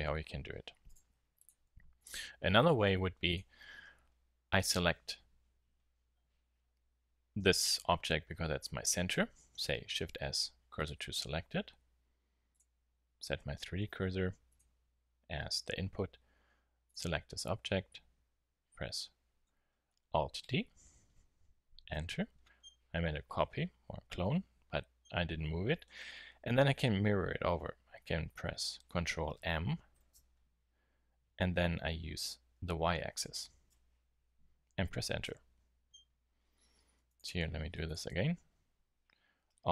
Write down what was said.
how we can do it. Another way would be I select this object because that's my center, say Shift S, cursor to selected, set my 3D cursor as the input, select this object, press Alt D, enter. I made a copy or clone, but I didn't move it. And then I can mirror it over. I can press Ctrl M, and then I use the Y-axis and press enter. So here, let me do this again.